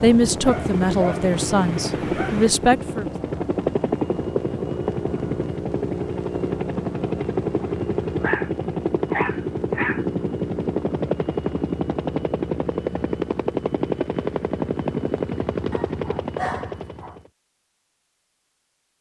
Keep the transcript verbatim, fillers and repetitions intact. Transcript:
They mistook the mettle of their sons, the respect for